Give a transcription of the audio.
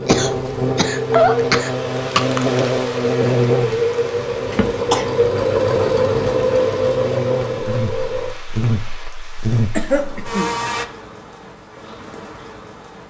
(no speech)